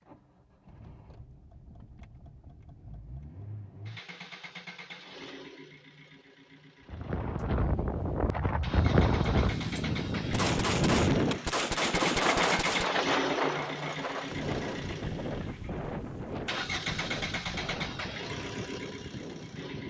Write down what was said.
(no speech)